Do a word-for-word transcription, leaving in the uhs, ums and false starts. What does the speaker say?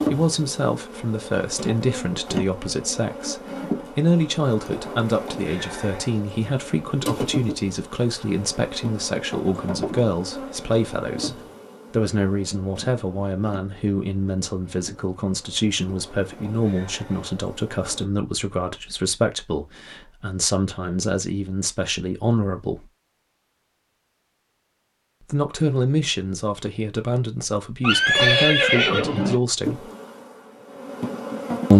He was himself, from the first, indifferent to the opposite sex. In early childhood, and up to the age of thirteen, he had frequent opportunities of closely inspecting the sexual organs of girls, his playfellows. There was no reason whatever why a man who, in mental and physical constitution, was perfectly normal should not adopt a custom that was regarded as respectable, and sometimes as even specially honourable. The nocturnal emissions after he had abandoned self-abuse became very frequent and exhausting.